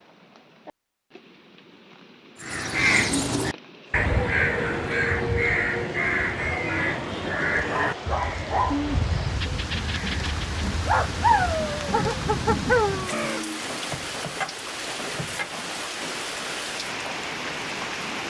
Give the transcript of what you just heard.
(no speech)